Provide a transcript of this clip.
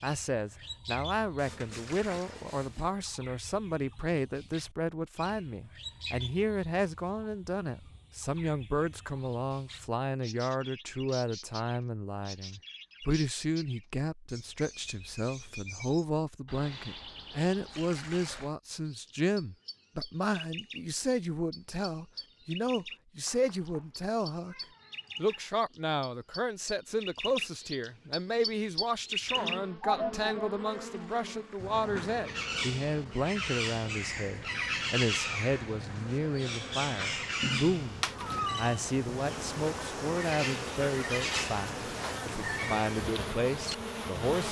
I says, now I reckon the widow or the parson or somebody prayed that this bread would find me, and here it has gone and done it. Some young birds come along, flying a yard or two at a time and lighting. Pretty soon he gapped and stretched himself and hove off the blanket, and it was Miss Watson's Jim. But mind, you said you wouldn't tell. You know, you said you wouldn't tell, Huck. Look sharp now, the current sets in the closest here, and maybe he's washed ashore and got tangled amongst the brush at the water's edge. He had a blanket around his head, and his head was nearly in the fire. Boom! I see the white smoke squirt out of the ferry boat's side. If we can find a good place, the horse